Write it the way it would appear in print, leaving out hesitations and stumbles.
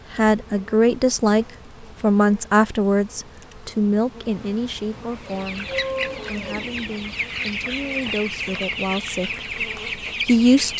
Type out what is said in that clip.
had a great dislike for months afterwards to milk in any shape or form, and having been continually dosed with it while sick, he used